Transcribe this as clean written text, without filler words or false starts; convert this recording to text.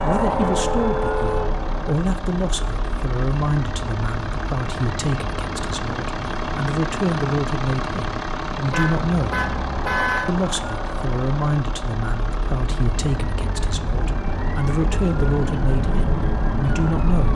whether he restored the heel or left the loss of it for a reminder to the man of the part he had taken against his Lord, and the return the Lord had made him, we do not know. The loss of it for a reminder to the man of the part he had taken against his Lord, and the return the Lord had made him, we do not know.